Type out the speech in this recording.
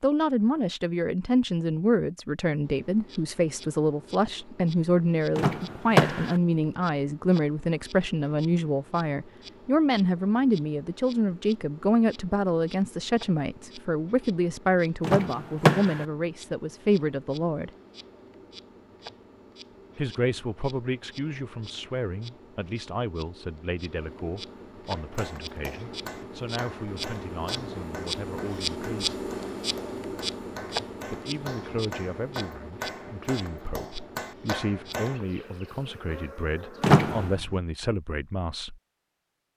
though not admonished of your intentions in words," returned David, whose face was a little flushed, and whose ordinarily quiet and unmeaning eyes glimmered with an expression of unusual fire. "Your men have reminded me of the children of Jacob going out to battle against the Shechemites, for wickedly aspiring to wedlock with a woman of a race that was favored of the Lord." "His Grace will probably excuse you from swearing, at least I will," said Lady Delacour, "on the present occasion. So now for your 20 lines, in whatever order you please." But even the clergy of every rank, including the Pope, receive only of the consecrated bread, unless when they celebrate Mass.